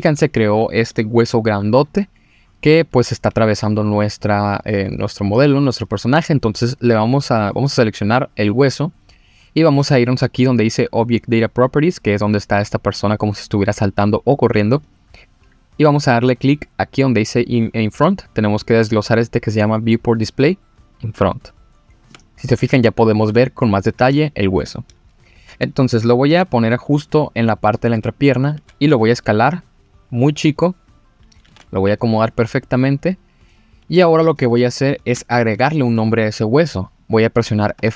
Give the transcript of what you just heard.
se creó este hueso grandote que pues está atravesando nuestro modelo, nuestro personaje. Entonces vamos a seleccionar el hueso y vamos a irnos aquí donde dice Object Data Properties, que es donde está esta persona como si estuviera saltando o corriendo. Y vamos a darle clic aquí donde dice In Front. Tenemos que desglosar este que se llama Viewport Display In Front. Si se fijan, ya podemos ver con más detalle el hueso. Entonces lo voy a poner justo en la parte de la entrepierna y lo voy a escalar muy chico. Lo voy a acomodar perfectamente. Y ahora lo que voy a hacer es agregarle un nombre a ese hueso. Voy a presionar